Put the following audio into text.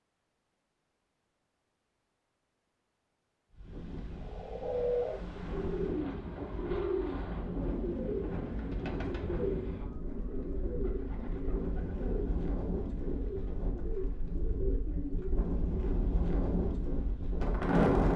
(no speech)